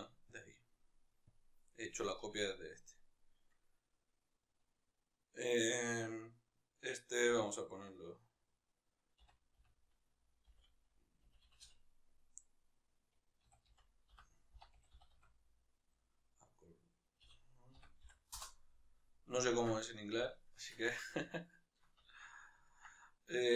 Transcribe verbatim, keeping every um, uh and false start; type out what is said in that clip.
de ahí. He hecho la copia de este. Eh, este vamos a ponerlo. No sé cómo es en inglés, así que... eh,